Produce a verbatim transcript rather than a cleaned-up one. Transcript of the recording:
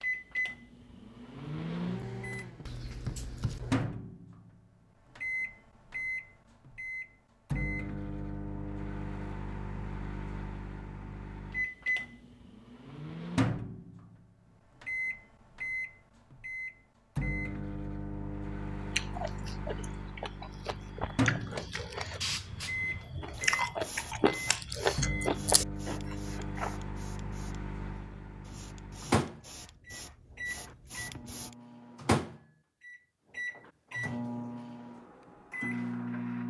(no speech)